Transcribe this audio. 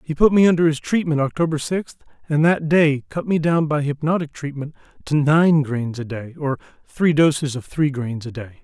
He put me under his treatment October 6th, and that day cut me down by hypnotic treatment to 9 grains a day, or 3 doses of 3 grains a day.